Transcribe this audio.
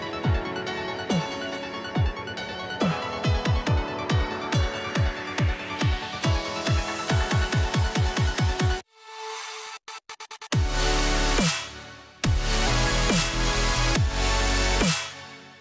(no speech)